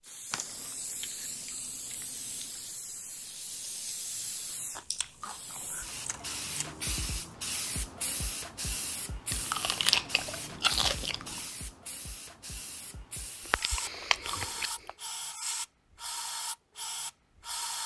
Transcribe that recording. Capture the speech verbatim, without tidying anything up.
(no speech)